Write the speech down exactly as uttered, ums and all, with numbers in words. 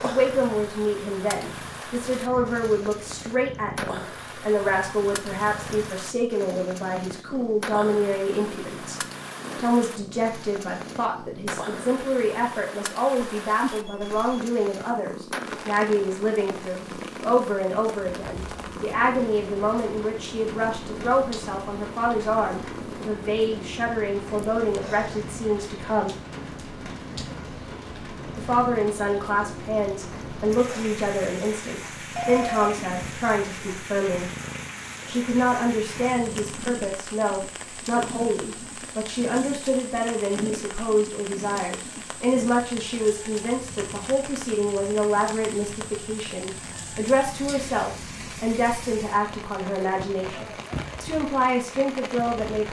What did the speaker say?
Wakem were to meet him then, Mister Tulliver would look straight at him, and the rascal would perhaps be forsaken a little by his cool, domineering impudence. Tom was dejected by the thought that his exemplary effort must always be baffled by the wrongdoing of others. Maggie was living through, over and over again, the agony of the moment in which she had rushed to throw herself on her father's arm, with a vague, shuddering foreboding of wretched scenes to come. The father and son clasped hands and looked at each other an instant. Then Tom said, trying to speak firmly. She could not understand his purpose, no, not wholly, but she understood it better than he supposed or desired, inasmuch as she was convinced that the whole proceeding was an elaborate mystification, addressed to herself, and destined to act upon her imagination, to imply a strength of will that made